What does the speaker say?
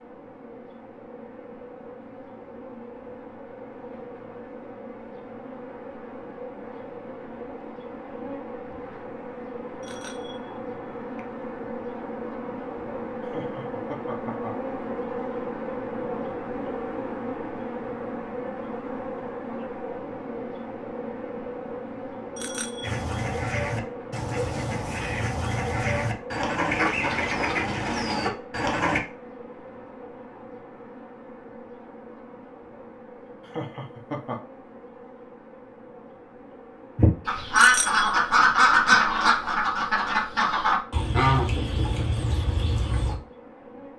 (no speech)